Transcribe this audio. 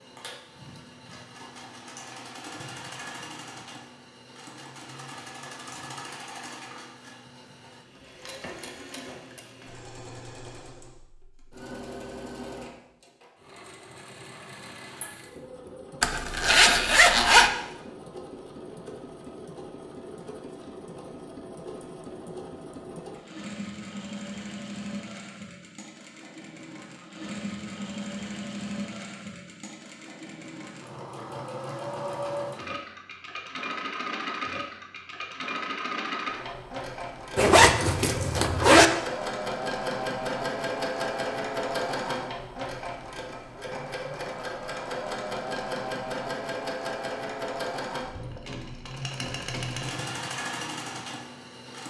(no speech)